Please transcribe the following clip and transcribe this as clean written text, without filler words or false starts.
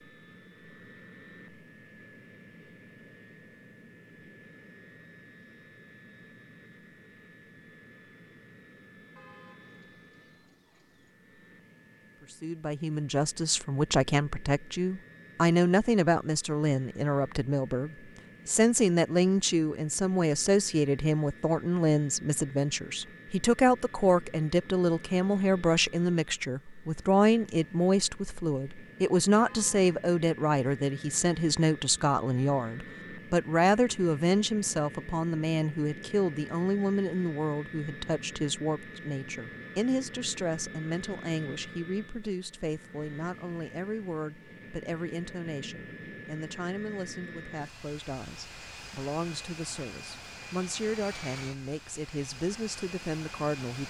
Pursued by human justice from which I can protect you? I know nothing about Mr. Lin, interrupted Milburgh, sensing that Ling Chu in some way associated him with Thornton Lin's misadventures. He took out the cork and dipped a little camel hair brush in the mixture, withdrawing it moist with fluid. It was not to save Odette Rider that he sent his note to Scotland Yard, but rather to avenge himself upon the man who had killed the only woman in the world who had touched his warped nature. In his distress and mental anguish, he reproduced faithfully not only every word, but every intonation, and the Chinaman listened with half-closed eyes. Belongs to the service. Monsieur d'Artagnan makes it his business to defend the cardinal who